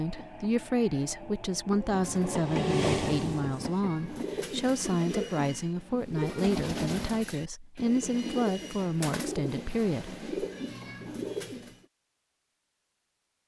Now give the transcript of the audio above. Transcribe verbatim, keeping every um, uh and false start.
The Euphrates, which is one thousand seven hundred eighty miles long, shows signs of rising a fortnight later than the Tigris and is in flood for a more extended period.